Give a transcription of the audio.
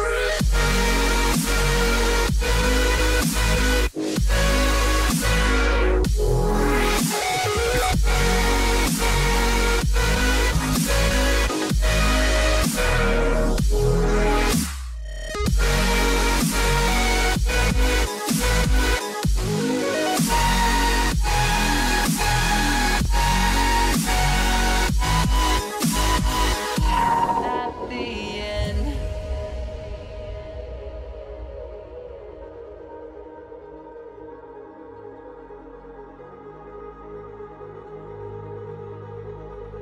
(no speech)